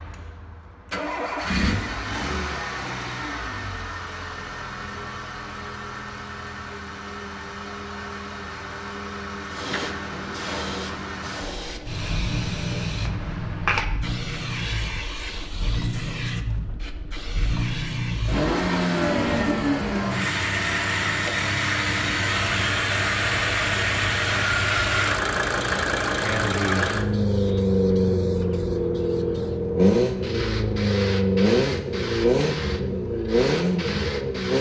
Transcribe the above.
(no speech)